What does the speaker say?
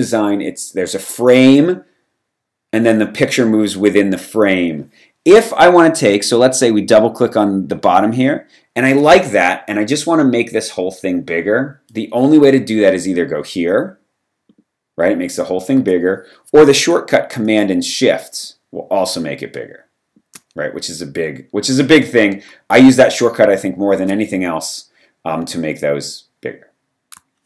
design, there's a frame, and then the picture moves within the frame. If I want to take, so let's say we double click on the bottom here, and I like that, and I just want to make this whole thing bigger, the only way to do that is either go here, right, it makes the whole thing bigger, or the shortcut Command and Shift will also make it bigger, right, which is a big thing. I use that shortcut, I think, more than anything else to make those bigger.